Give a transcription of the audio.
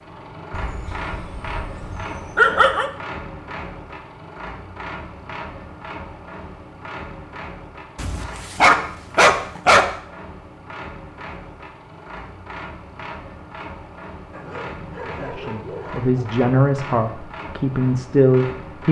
Of his generous heart, keeping still,